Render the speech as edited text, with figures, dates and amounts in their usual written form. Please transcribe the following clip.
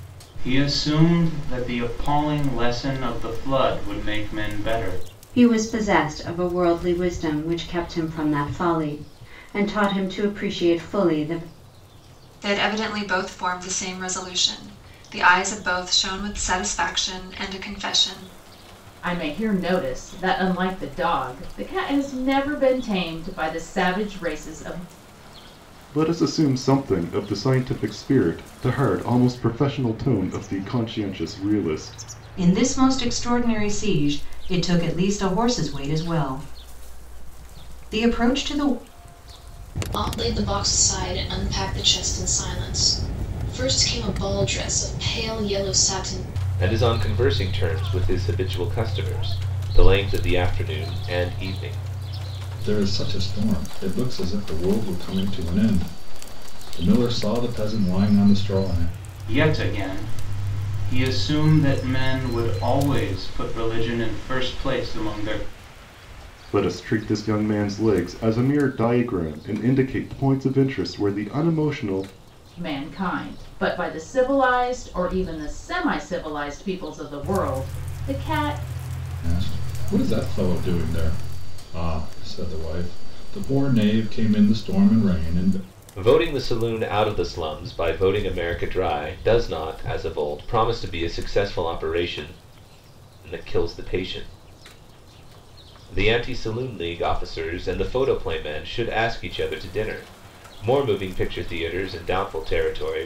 He assumed that the appalling lesson of the flood would make men better. He was possessed of a worldly wisdom which kept him from that folly, and taught him to appreciate fully the... They had evidently both formed the same resolution. The eyes of both shone with satisfaction and a confession. I may here notice that unlike the dog, the cat has never been tamed by the savage races of... Let us assume something of the scientific spirit, the hard, almost professional tone of the conscientious realist. In this most extraordinary siege, it took at least a horse's weight as well. The approach to the... Aunt laid the box aside and unpacked the chest in silence. First came a ball dress of pale yellow satin. And is on conversing terms with his habitual customers, the length of the afternoon and evening. There is such a storm, it looks as if the world were coming to an end. The miller saw the peasant lying on the straw in it. Yet again, he assumed that men would always put religion in first place among their... Let us treat this young man's legs as a mere diagram and indicate points of interest where the unemotional... mankind, but by the civilized or even the semi-civilized peoples of the world, the cat... asked, "What is that fellow doing there?" "Ah," said the wife, "the poor knave came in the storm and rain and..." Voting the saloon out of the slums by voting America dry does not, as of old, promise to be a successful operation that kills the patient. The Anti-Saloon League officers and the photoplay men should ask each other to dinner. More moving picture theaters in doubtful territory